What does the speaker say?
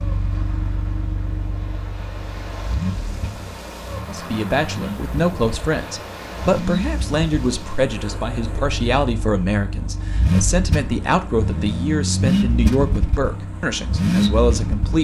Must be a bachelor with no close friends. But perhaps Lanyard was prejudiced by his partiality for Americans, a sentiment the outgrowth of the years spent in New York with Burke, furnishings, as well as a complete